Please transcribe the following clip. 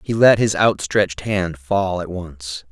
He let his outstretched hand fall at once.